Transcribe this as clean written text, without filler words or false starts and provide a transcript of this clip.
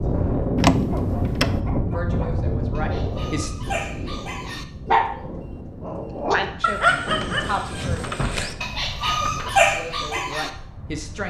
Virgil knows it was right. His strength.